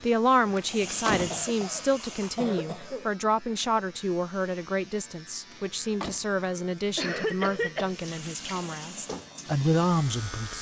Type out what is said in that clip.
The alarm which he excited seemed still to continue, for a dropping shot or two were heard at a great distance, which seemed to serve as an addition to the mirth of Duncan and his comrades. And with arms and boots